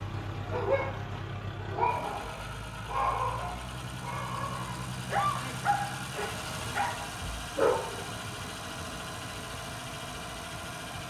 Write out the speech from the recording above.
(no speech)